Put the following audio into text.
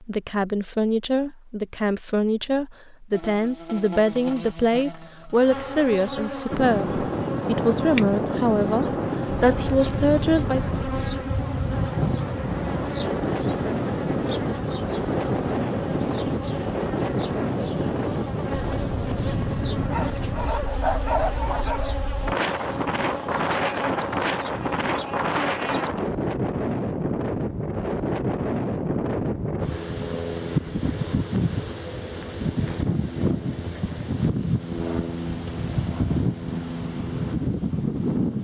the cabin furniture, the camp furniture, the tents, the bedding, the play were luxurious and superb. It was rumored, however, that he was tortured by